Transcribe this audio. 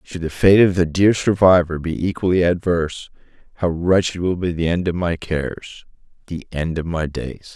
Should the fate of the dear survivor be equally adverse, how wretched will be the end of my cares, the end of my days.